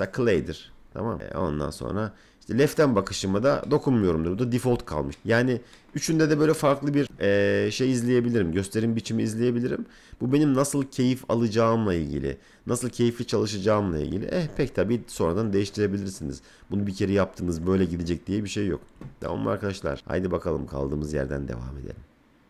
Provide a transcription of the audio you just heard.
Clay'dir. Tamam. Ondan sonra işte left'ten bakışıma da dokunmuyorumdur. Bu da default kalmış. Yani üçünde de böyle farklı bir şey izleyebilirim. Gösterim biçimi izleyebilirim. Bu benim nasıl keyif alacağımla ilgili. Nasıl keyifli çalışacağımla ilgili. Pek tabii sonradan değiştirebilirsiniz. Bunu bir kere yaptınız böyle gidecek diye bir şey yok. Tamam mı arkadaşlar? Haydi bakalım kaldığımız yerden devam edelim.